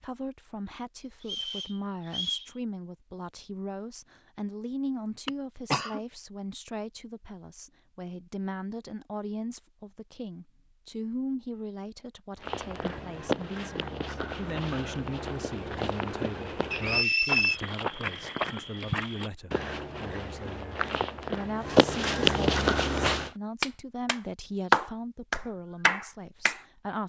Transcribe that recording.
Covered from head to foot with mire and streaming with blood he rose, and leaning on 2 of his slaves went straight to the palace, where he demanded an audience of the King, to whom he related what had taken place in these words. He then motioned me to a seat at his own table, where I was pleased to have a place, since the lovely Yoletta had him so loved. He went out to seek his whole parties, announcing to them that he had found the pearl among slaves, and